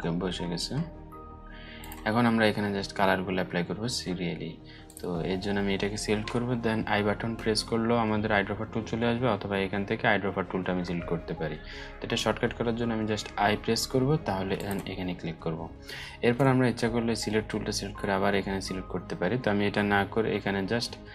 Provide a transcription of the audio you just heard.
বসে গেছে। এখন আমরা এখানে জাস্ট কালারগুলো অ্যাপ্লাই করব সিরিয়ালি। তো এর জন্য আমি এটাকে সিলেক্ট করব, দেন আই বাটন প্রেস করলেও আমাদের আইড্রপার টুল চলে আসবে, অথবা এখান থেকে আইড্রপার টুলটা আমি সিলেক্ট করতে পারি। তো এটা শর্টকাট করার জন্য আমি জাস্ট আই প্রেস করব, তাহলে এখানে ক্লিক করব। এরপর আমরা ইচ্ছা করলে সিলেক্ট টুলটা সিলেক্ট করে আবার এখানে সিলেক্ট করতে পারি। তো আমি এটা না করে এখানে জাস্ট